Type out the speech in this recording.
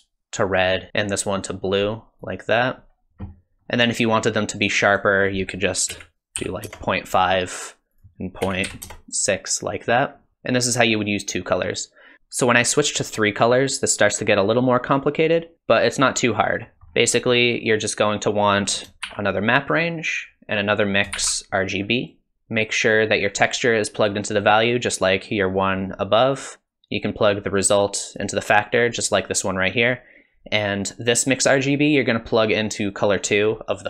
to red and this one to blue, like that. And then if you wanted them to be sharper, you could just do like 0.5 and 0.6 like that. And this is how you would use 2 colors. So when I switch to 3 colors, this starts to get a little more complicated, but it's not too hard. Basically, you're just going to want another map range and another mix RGB. Make sure that your texture is plugged into the value, just like your one above. You can plug the result into the factor, just like this one right here. And this mix RGB, you're going to plug into color 2 of the